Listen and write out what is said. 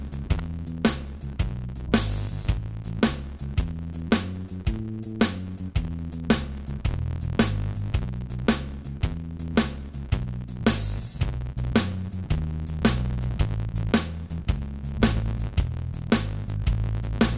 (no speech)